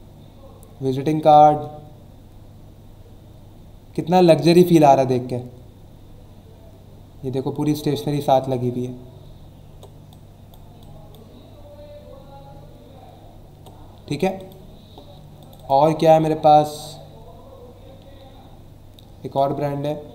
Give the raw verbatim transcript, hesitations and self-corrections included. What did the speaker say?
Visiting card, कितना luxury feel आ रहा है देख के। ये देखो पूरी स्टेशनरी साथ लगी हुई है। ठीक है, और क्या है मेरे पास, एक और ब्रांड है